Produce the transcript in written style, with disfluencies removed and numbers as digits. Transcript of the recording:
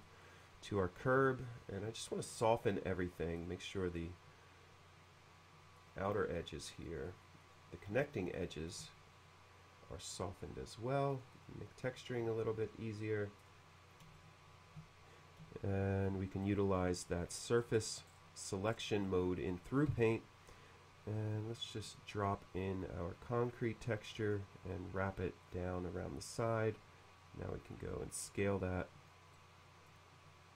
to our curb, and I just want to soften everything, make sure the outer edges here, the connecting edges, are softened as well. Make texturing a little bit easier, and we can utilize that surface selection mode in Through Paint, and let's just drop in our concrete texture and wrap it down around the side. Now we can go and scale that